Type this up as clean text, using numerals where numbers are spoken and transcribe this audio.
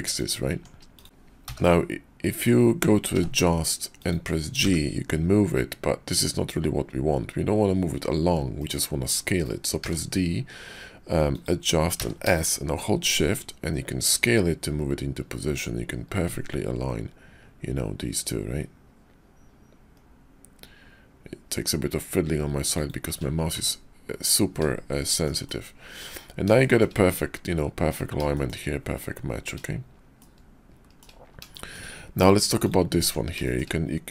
fix this, right? Now, if you go to adjust and press G, you can move it, but this is not really what we want. We don't want to move it along, we just want to scale it. So press D, adjust and S, and now hold Shift, and you can scale it to move it into position. You can perfectly align, you know, these two, right? It takes a bit of fiddling on my side because my mouse is super sensitive. And now you get a perfect, you know, perfect alignment here, perfect match, okay? Now let's talk about this one here.